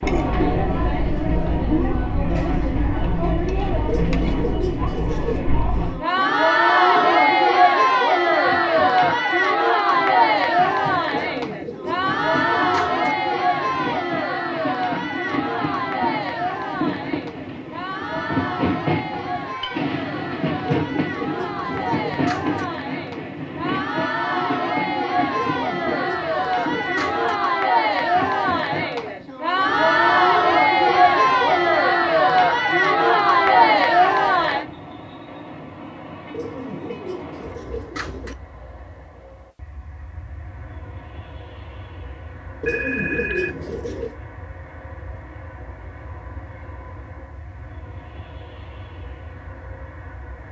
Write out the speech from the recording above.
(no speech)